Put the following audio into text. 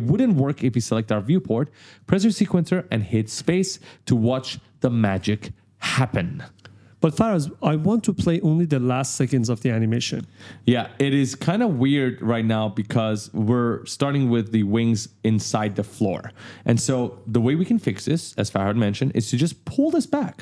wouldn't work if we select our viewport, press your sequencer, and hit space to watch the magic happen. But Faraz, I want to play only the last seconds of the animation. Yeah, it is kind of weird right now because we're starting with the wings inside the floor. And so the way we can fix this, as Farhad mentioned, is to just pull this back.